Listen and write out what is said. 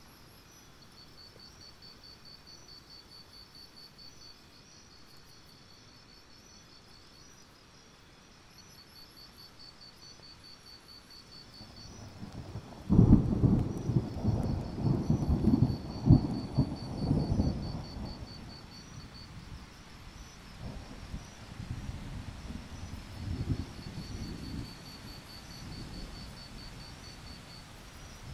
(no speech)